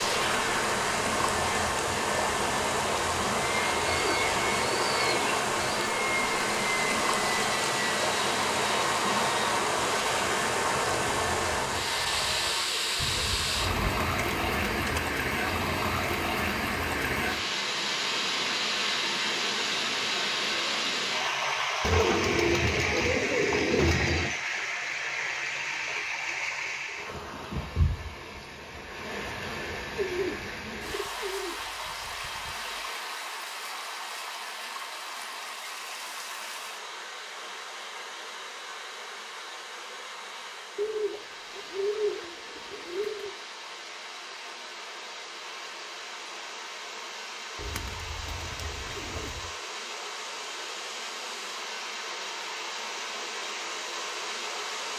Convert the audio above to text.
(no speech)